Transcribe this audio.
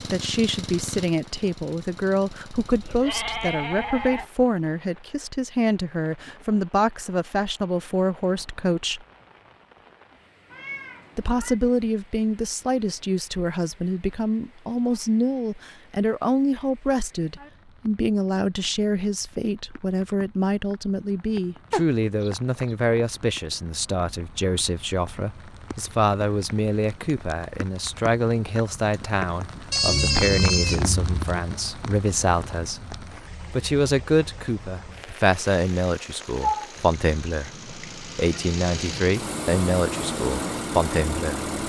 that she should be sitting at table with a girl who could boast that a reprobate foreigner had kissed his hand to her from the box of a fashionable four-horsed coach. The possibility of being the slightest use to her husband had become almost nil, and her only hope rested in being allowed to share his fate, whatever it might ultimately be. Truly, there was nothing very auspicious in the start of Joseph Joffre. His father was merely a cooper in a straggling hillside town of the Pyrenees in southern France, Rivesaltes. But he was a good cooper. Professor in military school, Fontainebleau. 1893, in military school, Fontainebleau.